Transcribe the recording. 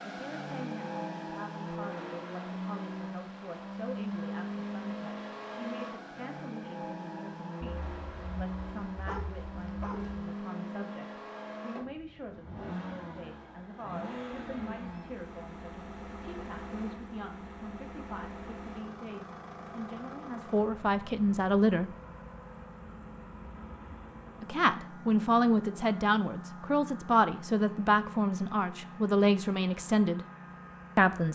Irritating as Alan Carter was to publish a health book so ably after Summertime, she made it scantily able to give us a brief, like some mad wit by inclusion, upon the subject, for you may be sure that the voices of debate, as of ours, would have been mighty satirical and such. Cheap Cat goes with young from 55 to 58 days, and generally has 4 or 5 kittens at a litter. A cat, when falling with its head downwards, curls its body so that the back forms an arch, while the legs remain extended. Kaplan's